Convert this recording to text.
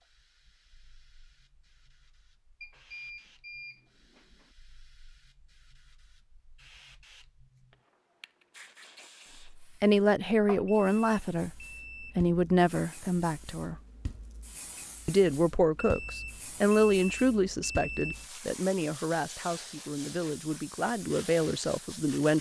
And he let Harriet Warren laugh at her, and he would never come back to her. They did were poor cooks, and Lillian shrewdly suspected that many a harassed housekeeper in the village would be glad to avail herself of the new entrant.